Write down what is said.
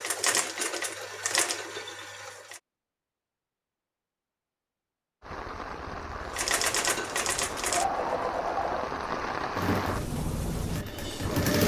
(no speech)